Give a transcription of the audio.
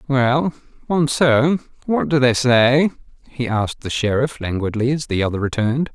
"Well, so, what do they say?" he asked the sheriff languidly as the other returned.